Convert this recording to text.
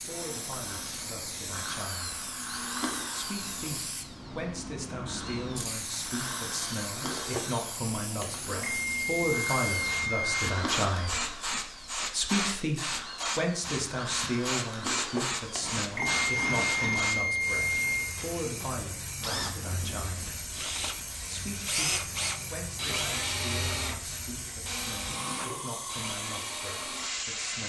All of the finest thus did I chime. Sweet thief, whence didst thou steal my sweet that smells, if not from my love's breath? All of the violet thus did I chide. Sweet thief, whence didst thou steal my sweet that smells, if not from my love's breath? All of the violet thus did I chide. Sweet thief, whence didst thou steal my sweet that smells, if not from my love's breath?